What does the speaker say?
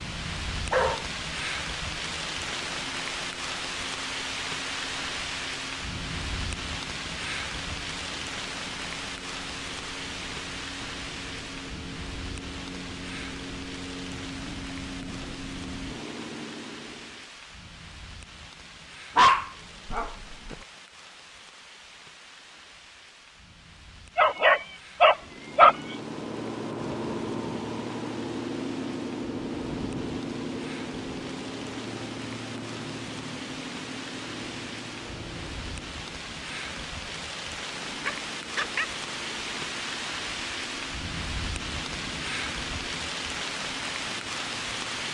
(no speech)